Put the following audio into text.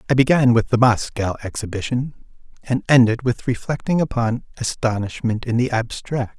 I began with the Moscow exhibition and ended with reflecting upon astonishment in the abstract.